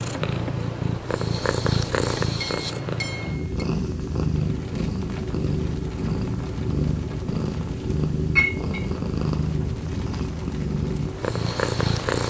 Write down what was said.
(no speech)